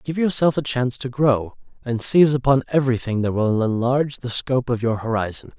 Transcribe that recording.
Give yourself a chance to grow and seize upon everything that will enlarge the scope of your horizon.